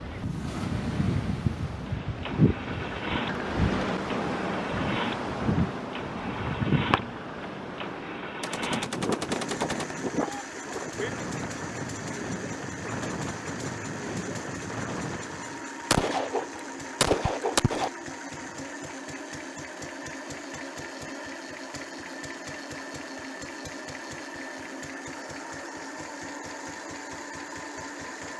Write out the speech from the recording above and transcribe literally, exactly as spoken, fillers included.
(no speech)